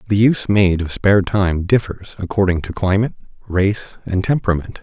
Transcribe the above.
The use made of spare time differs according to climate, race, and temperament.